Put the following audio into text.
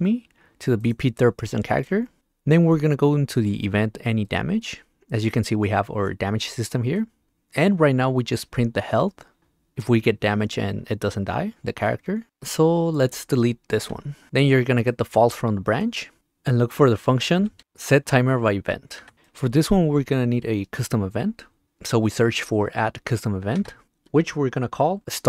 me to the BP third person character. Then we're going to go into the event any damage. As you can see, we have our damage system here. And right now we just print the health if we get damage and it doesn't die, the character. So let's delete this one. Then you're going to get the false from the branch and look for the function set timer by event. For this one, we're going to need a custom event. So we search for add custom event, which we're going to call start